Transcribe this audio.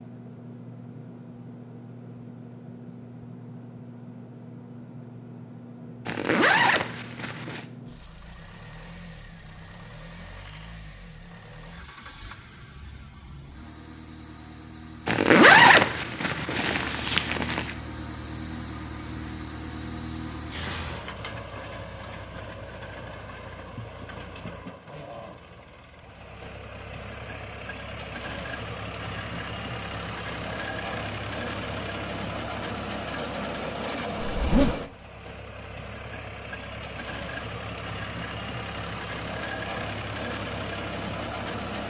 (no speech)